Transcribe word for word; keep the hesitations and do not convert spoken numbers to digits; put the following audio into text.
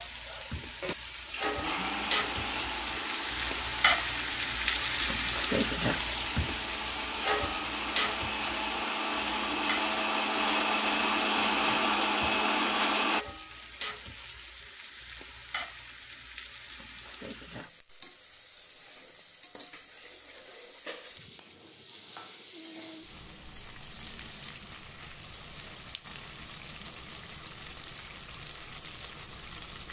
(no speech)